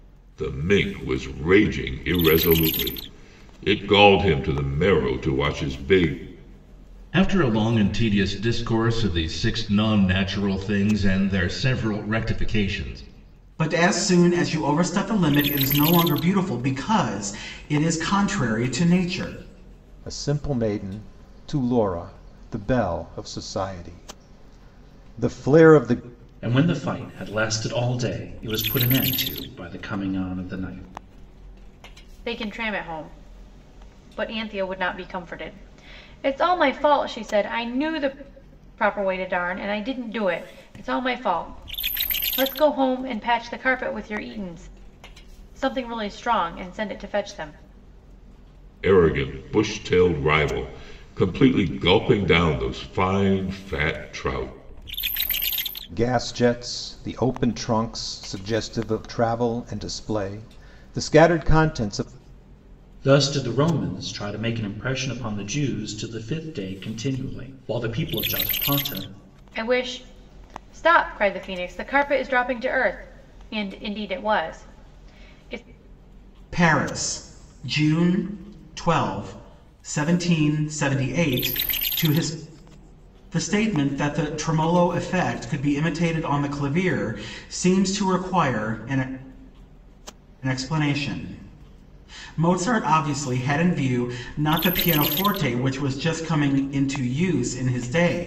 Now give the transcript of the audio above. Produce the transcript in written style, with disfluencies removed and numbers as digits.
The mink was raging irresolutely. It galled him to the marrow to watch his big... After a long and tedious discourse of these 6 non-natural things and their several rectifications. But as soon as you overstep the limit, it is no longer beautiful because it is contrary to nature. A simple maiden to Laura, the belle of society. The flare of the... And when the fight had lasted all day, it was put an end to by the coming on of the night. They can tram it home. But Anthea would not be comforted. It's all my fault, she said. I knew the proper way to darn, and I didn't do it. It's all my fault. Let's go home and patch the carpet with your Etons. Something really strong, and send it to fetch them. Arrogant, bush-tailed rival, completely gulping down those fine, fat trout. Gas jets, the open trunks suggestive of travel and display, the scattered contents of... Thus did the Romans try to make an impression upon the Jews to the 5th day continually, while the people of Jotapata... I wish... Stop, cried the Phoenix. The carpet is dropping to earth. And indeed it was. Paris, June 12, 1778, to his... The statement that the tremolo effect could be imitated on the clavier seems to require an explanation. Mozart obviously had in view not the pianoforte, which was just coming into use in his day,